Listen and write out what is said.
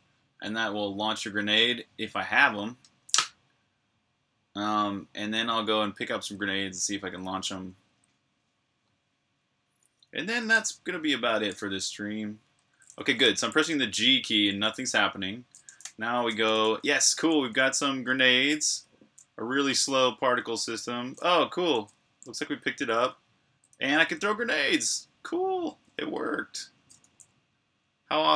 and that will launch a grenade if I have them. And then I'll go and pick up some grenades and see if I can launch them. And then that's going to be about it for this stream. Okay, good. So I'm pressing the G key and nothing's happening. Now we go, yes, cool, we've got some grenades. A really slow particle system. Oh, cool. Looks like we picked it up. And I can throw grenades. Cool, it worked. How awesome.